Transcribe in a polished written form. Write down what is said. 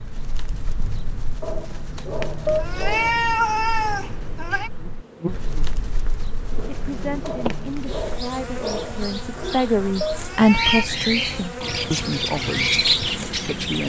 It presented an indescribable appearance of beggary and prostration. Christmas offering, kept the